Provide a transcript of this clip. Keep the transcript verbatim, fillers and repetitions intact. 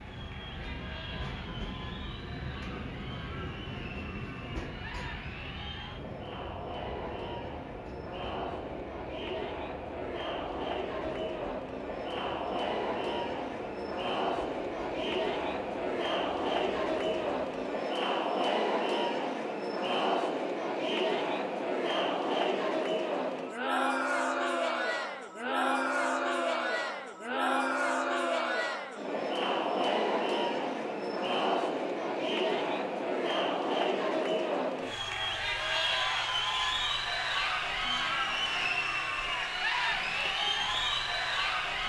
(no speech)